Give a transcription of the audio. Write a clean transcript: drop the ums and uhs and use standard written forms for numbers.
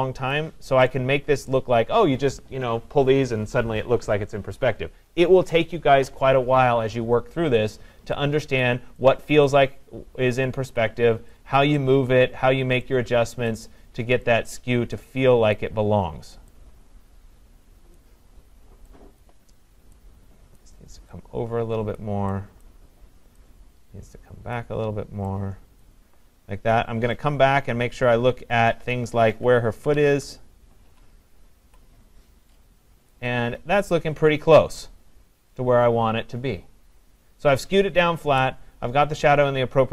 long time, so I can make this look like, oh, you just pull these and suddenly it looks like it's in perspective. It will take you guys quite a while as you work through this to understand what feels like is in perspective, how you move it, how you make your adjustments to get that skew to feel like it belongs. This needs to come over a little bit more. Needs to come back a little bit more. Like that. I'm going to come back and make sure I look at things like where her foot is. And that's looking pretty close to where I want it to be. So I've skewed it down flat. I've got the shadow in the appropriate